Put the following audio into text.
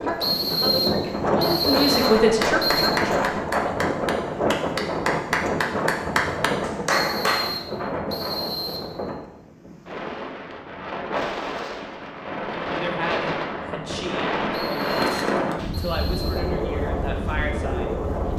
Music with its chirp chirp chirp. Neither had she, until I whispered in her ear at that fireside.